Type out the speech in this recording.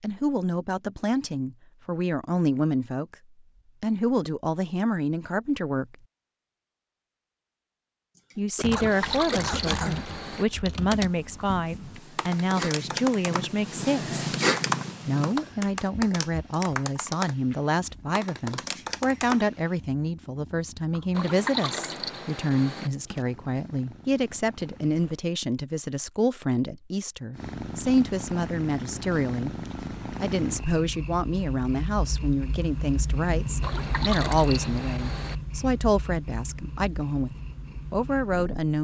And who will know about the planting, for we are only women folk? And who will do all the hammering and carpenter work? You see, there are 4 of us children, which with mother makes 5, and now there is Julia, which makes 6. No, and I don't remember at all what I saw in him the last 5 of them, for I found out everything needful the first time he came to visit us," returned Mrs. Carey quietly. He had accepted an invitation to visit a school friend at Easter, saying to his mother magisterially, "I didn't suppose you'd want me around the house when you were getting things to rights. Men are always in the way." So I told Fred Bascom I'd go home with him. Over a road unknown